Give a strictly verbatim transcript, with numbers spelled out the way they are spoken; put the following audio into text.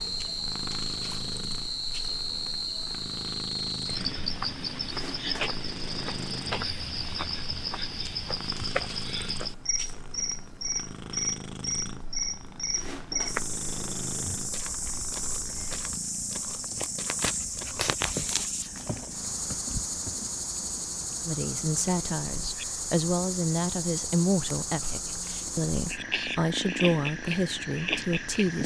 And satires, as well as in that of his immortal epic, I should draw out the history to a tedious